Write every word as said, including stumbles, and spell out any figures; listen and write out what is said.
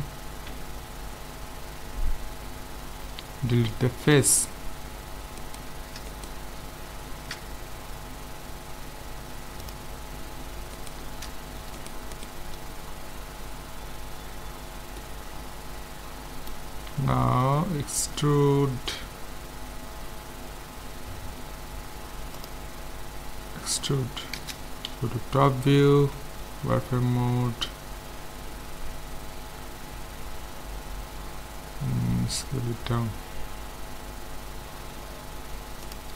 delete the face. Now extrude extrude go to top view, wireframe mode, and scale it down.